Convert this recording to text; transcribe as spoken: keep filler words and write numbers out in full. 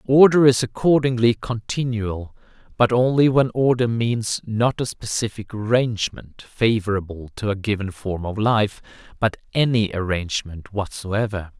Order is accordingly continual, but only when order means not a specific arrangement favorable to a given form of life, but any arrangement whatsoever.